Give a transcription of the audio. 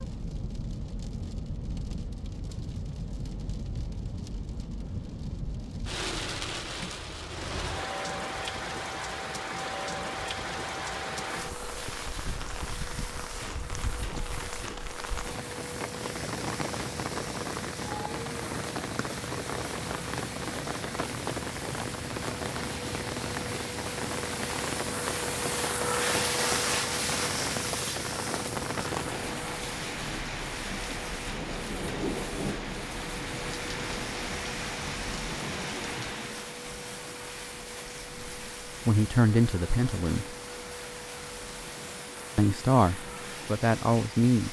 When he turned into the Pantaloon. Shining star, what that always means.